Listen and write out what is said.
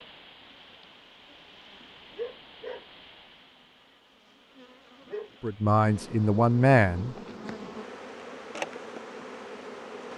Minds in the one man